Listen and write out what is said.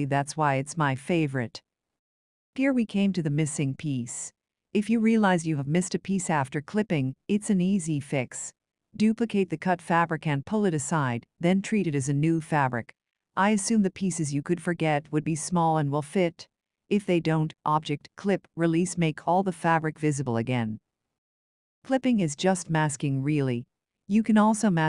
That's why it's my favorite. Here we came to the missing piece. If you realize you have missed a piece after clipping, it's an easy fix. Duplicate the cut fabric and pull it aside, then treat it as a new fabric. I assume the pieces you could forget would be small and will fit. If they don't, Object, Clip, Release make all the fabric visible again. Clipping is just masking really. You can also mask